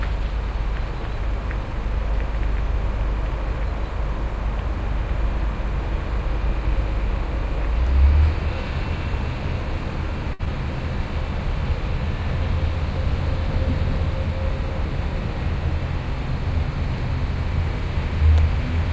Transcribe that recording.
(no speech)